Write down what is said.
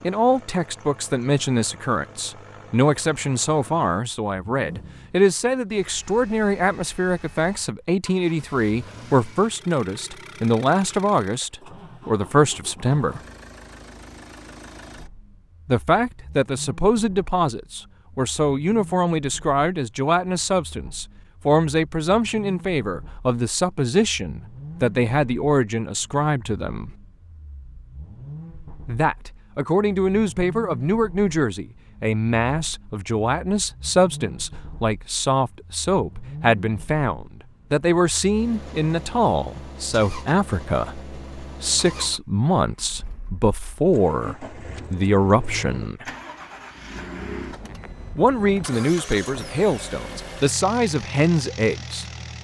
In all textbooks that mention this occurrence, no exception so far, so I've read, it is said that the extraordinary atmospheric effects of 1883 were first noticed in the last of August or the 1st of September. The fact that the supposed deposits were so uniformly described as gelatinous substance forms a presumption in favor of the supposition that they had the origin ascribed to them. That, according to a newspaper of Newark, New Jersey, a mass of gelatinous substance, like soft soap, had been found. That they were seen in Natal, South Africa, 6 months before the eruption. One reads in the newspapers of hailstones the size of hens' eggs,